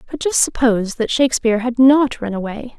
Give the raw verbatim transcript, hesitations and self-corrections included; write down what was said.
But just suppose that Shakespeare had not run away.